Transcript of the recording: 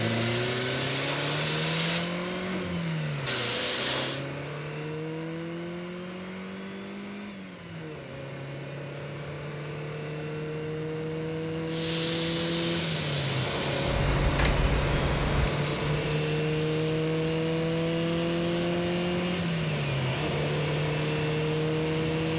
(no speech)